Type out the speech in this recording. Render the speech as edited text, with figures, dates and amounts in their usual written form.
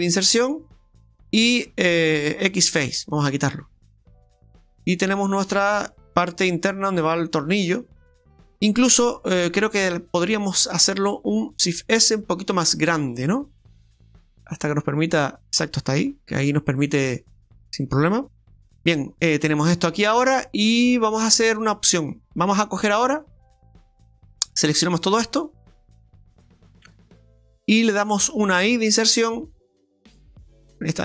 inserción y X-Face. Vamos a quitarlo. Y tenemos nuestra parte interna donde va el tornillo. Incluso creo que podríamos hacerlo un Shift S un poquito más grande, ¿no? Hasta que nos permita, exacto, hasta ahí, que ahí nos permite sin problema. Bien, tenemos esto aquí ahora y vamos a hacer una opción. Vamos a coger ahora, seleccionamos todo esto y le damos una I de inserción.